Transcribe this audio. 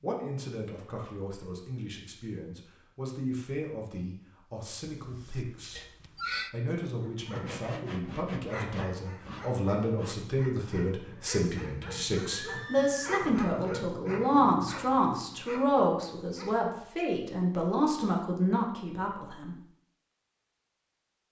One incident of Cagliostro's English experience was the affair of the arsenical pigs, a notice of which may be found in the Public Advertiser of London of September the 3rd, 1786. The snapping turtle took long, strong strokes with his webbed feet, and Belostoma could not keep up with him.